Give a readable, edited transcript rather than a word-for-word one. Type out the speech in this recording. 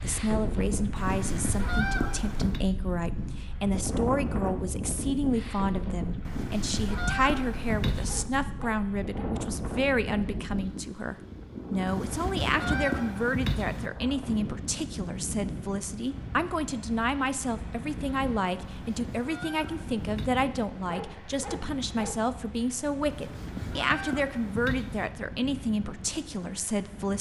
The smell of raisin pies is something to tempt an anchorite, and the Story Girl was exceedingly fond of them, and she had tied her hair with a snuff brown ribbon, which was very unbecoming to her. "No, it's only after they're converted that they're anything in particular," said Felicity. "I'm going to deny myself everything I like and do everything I can think of that I don't like, just to punish myself for being so wicked." "After they're converted that they're anything in particular," said Felicity.